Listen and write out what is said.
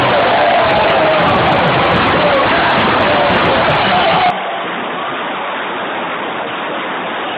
(no speech)